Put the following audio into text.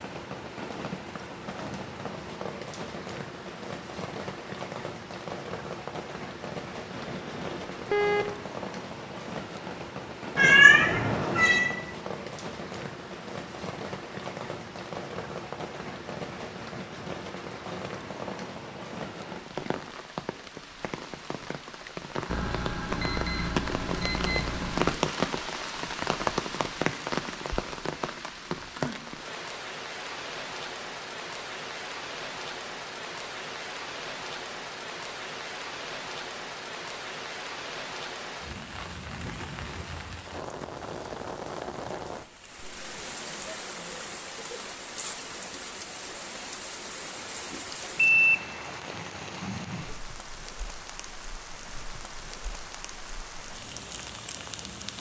(no speech)